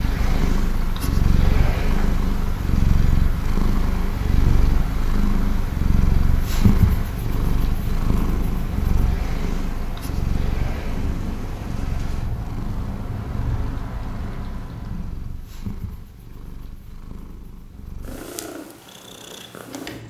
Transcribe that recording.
(no speech)